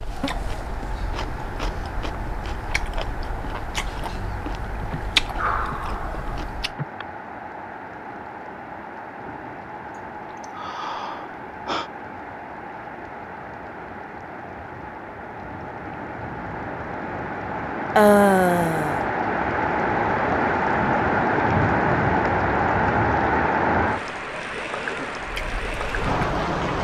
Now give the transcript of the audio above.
(no speech)